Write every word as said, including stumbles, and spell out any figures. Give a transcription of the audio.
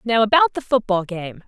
Now about the football game.